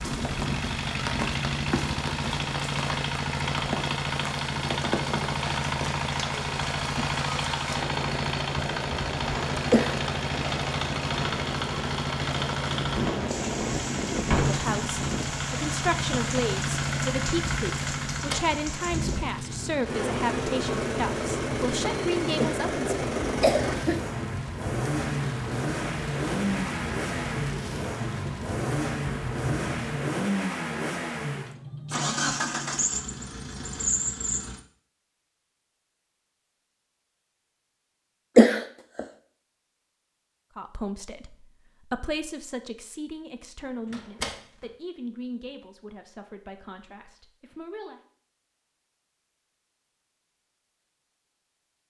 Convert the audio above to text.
Construction of glades for the teak creek, which had in times past served as a habitation for ducks, will shut Green Gables up in spring. Copp Homestead, a place of such exceeding external neatness that even Green Gables would have suffered by contrast if Marilla